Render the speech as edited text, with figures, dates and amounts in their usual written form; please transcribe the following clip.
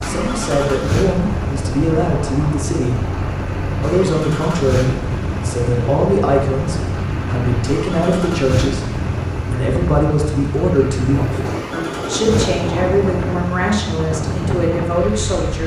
Some said that no one was to be allowed to leave the city. Others, on the contrary, said that all the icons had been taken out of the churches and everybody was to be ordered to leave. Should change everyone from a rationalist into a devoted soldier